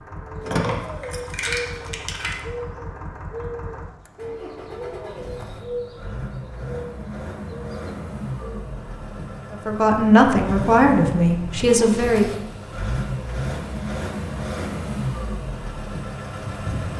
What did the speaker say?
I've forgotten nothing required of me. She is a very